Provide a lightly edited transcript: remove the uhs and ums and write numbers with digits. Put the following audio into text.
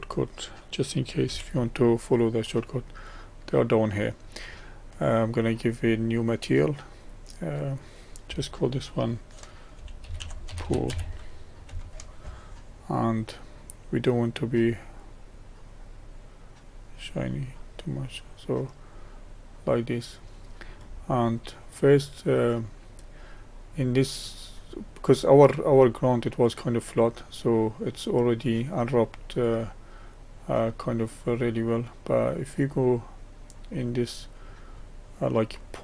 shortcut, just in case if you want to follow the shortcut. They are down here. I'm gonna give a new material, just call this one pool, and we don't want to be shiny too much, so like this. And first in this, because our ground, it was kind of flat, so it's already unwrapped kind of really well. But if you go in this like